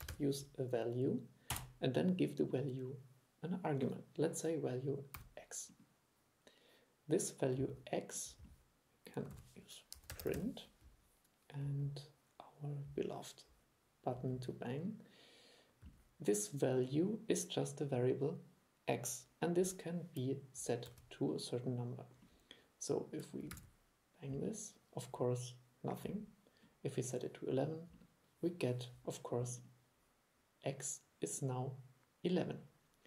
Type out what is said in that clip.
use a value and then give the value an argument. Let's say value x. This value x can use print and our beloved button to bang. This value is just a variable x, and this can be set to a certain number. So if we bang this, of course nothing. If we set it to 11, we get, of course, x is now 11.